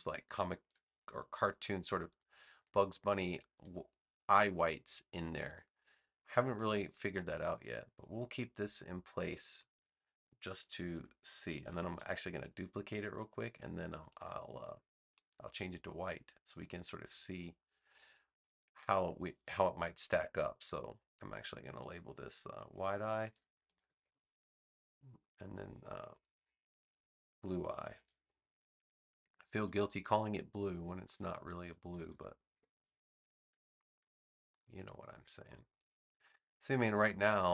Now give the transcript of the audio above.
like comic or cartoon sort of Bugs Bunny eye whites in there. Haven't really figured that out yet, but we'll keep this in place just to see. And then I'm actually going to duplicate it real quick, and then I'll change it to white so we can sort of see how it might stack up. So I'm actually going to label this wide eye, and then blue eye. I feel guilty calling it blue when it's not really a blue, but you know what I'm saying. So I mean, right now